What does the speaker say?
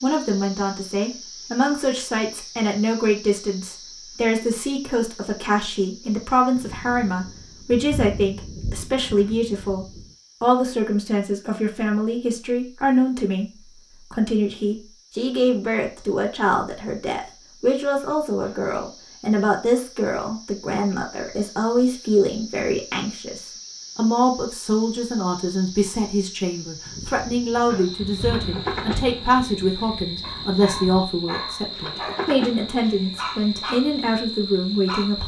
One of them went on to say, "Among such sites, and at no great distance, there is the sea coast of Akashi in the province of Harima, which is, I think, especially beautiful. All the circumstances of your family history are known to me," continued he. "She gave birth to a child at her death, which was also a girl, and about this girl the grandmother is always feeling very anxious." A mob of soldiers and artisans beset his chamber, threatening loudly to desert him and take passage with Hawkins unless the offer were accepted. Maiden attendants went in and out of the room waiting upon